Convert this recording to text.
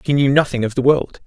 He knew nothing of the world.